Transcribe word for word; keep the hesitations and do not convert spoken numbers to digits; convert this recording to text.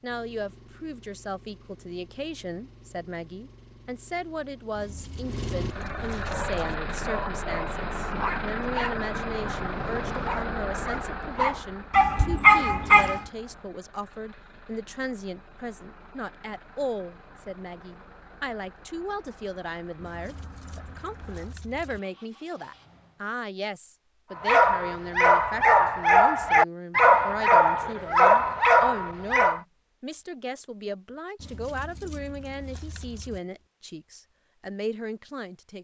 "Now you have proved yourself equal to the occasion," said Maggie, and said what it was incumbent on you to say under the circumstances. Memory and imagination urged upon her a sense of privation too keen to let her taste what was offered in the transient present. "Not at all," said Maggie. "I like too well to feel that I am admired, but compliments never make me feel that." "Ah, yes, but they carry on their manufacture from your own sitting room, where I don't intrude on you. Oh, no. Mister Guest will be obliged to go out of the room again if he sees you in it." Cheeks, and made her inclined to take